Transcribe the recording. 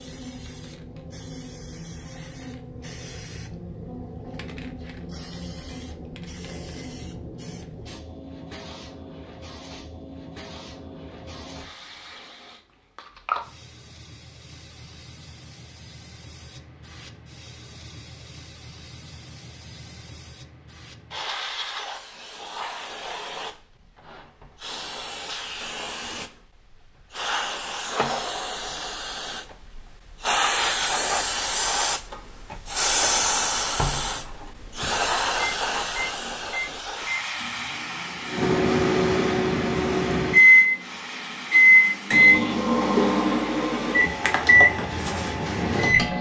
(no speech)